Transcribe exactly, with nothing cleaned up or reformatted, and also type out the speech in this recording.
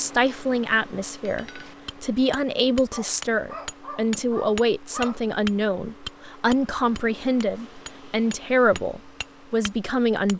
stifling atmosphere, to be unable to stir, and to await something unknown, uncomprehended, and terrible, was becoming unbearable.